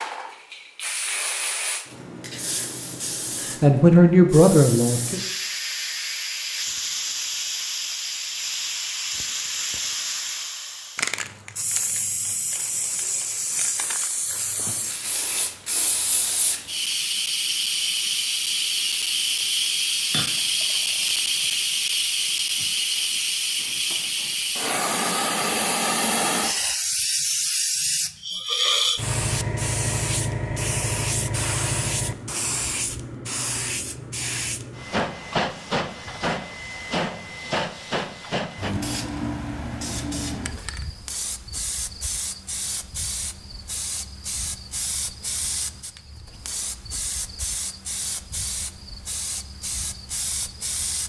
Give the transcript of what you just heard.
And when her new brother-in-law